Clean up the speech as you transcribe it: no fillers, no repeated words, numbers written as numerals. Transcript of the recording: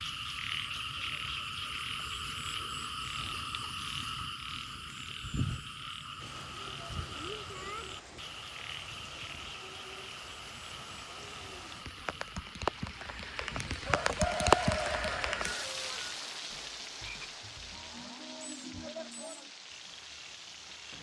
(no speech)